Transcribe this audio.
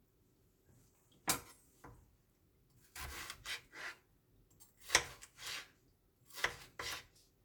(no speech)